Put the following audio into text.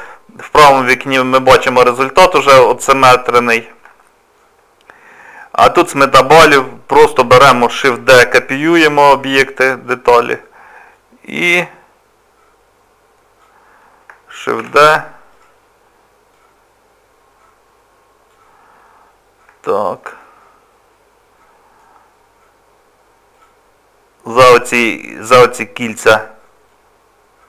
В правому вікні ми бачимо результат уже оцеметрений. А тут з метабалів просто беремо Shift-D, копіюємо об'єкти, деталі. І Shift-D. Так. За оці кільця